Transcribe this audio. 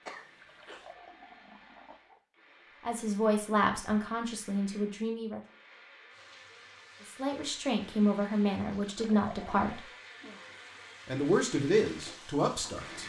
As his voice lapsed unconsciously into a dreamy rhythm, a slight restraint came over her manner which did not depart. And the worst of it is, to upstarts,